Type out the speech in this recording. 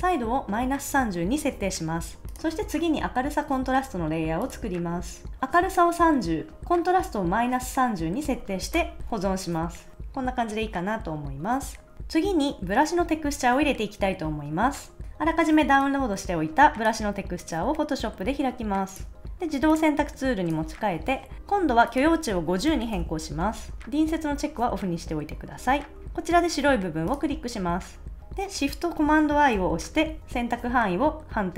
彩度をマイナス30に設定します。そして次に明るさコントラストのレイヤーを作ります。明るさを30、コントラストをマイナス30に設定して保存します。こんな感じでいいかなと思います。次にブラシのテクスチャーを入れていきたいと思います。あらかじめダウンロードしておいたブラシのテクスチャーを Photoshop で開きます。で、自動選択ツールに持ち替えて、今度は許容値を50に変更します。隣接のチェックはオフにしておいてください。こちらで白い部分をクリックします。で、Shift+Command+I を押して選択範囲を判定